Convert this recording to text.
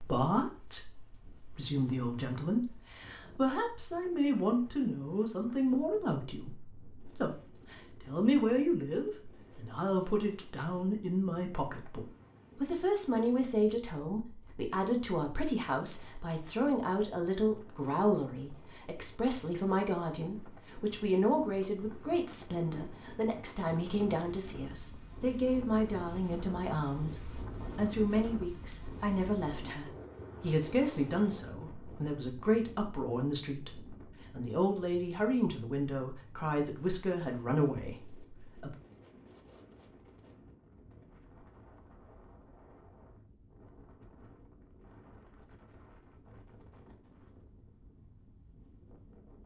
'But,' resumed the old gentleman, 'perhaps I may want to know something more about you. So tell me where you live, and I'll put it down in my pocket book.' With the first money we saved at home, we added to our pretty house by throwing out a little growlery, expressly for my guardian, which we inaugurated with great splendour the next time he came down to see us. They gave my darling into my arms, and through many weeks I never left her. He had scarcely done so, when there was a great uproar in the street, and the old lady, hurrying to the window, cried that Whisker had run away.